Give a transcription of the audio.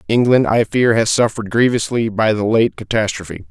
England, I fear, has suffered grievously by the late catastrophe.